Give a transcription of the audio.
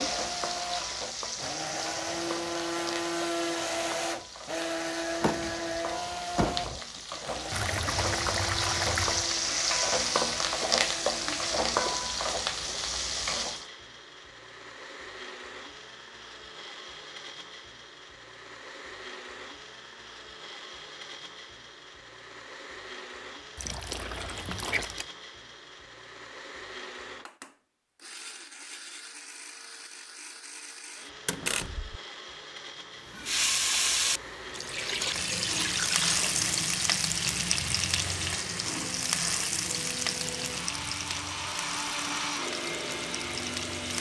(no speech)